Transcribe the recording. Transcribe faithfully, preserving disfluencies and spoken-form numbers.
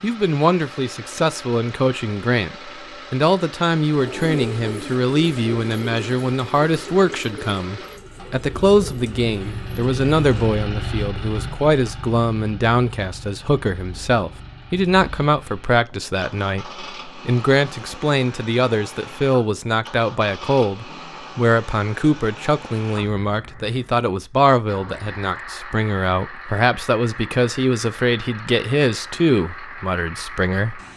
You've been wonderfully successful in coaching Grant, and all the time you were training him to relieve you in a measure when the hardest work should come. At the close of the game, there was another boy on the field who was quite as glum and downcast as Hooker himself. He did not come out for practice that night, and Grant explained to the others that Phil was knocked out by a cold, whereupon Cooper chucklingly remarked that he thought it was Barville that had knocked Springer out. Perhaps that was because he was afraid he'd get his too, muttered Springer.